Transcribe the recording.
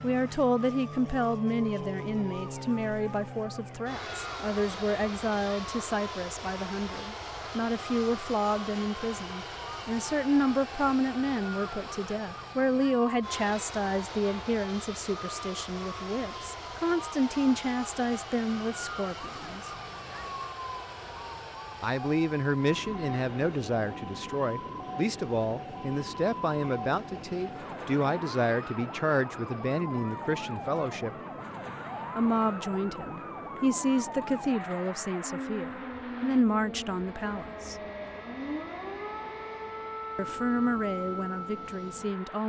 We are told that he compelled many of their inmates to marry by force of threats. Others were exiled to Cyprus by the hundred. Not a few were flogged and imprisoned, and a certain number of prominent men were put to death. Where Leo had chastised the adherents of superstition with whips, Constantine chastised them with scorpions. I believe in her mission and have no desire to destroy. Least of all, in the step I am about to take, do I desire to be charged with abandoning the Christian fellowship. A mob joined him. He seized the cathedral of St. Sophia, and then marched on the palace. Their firm array when a victory seemed almost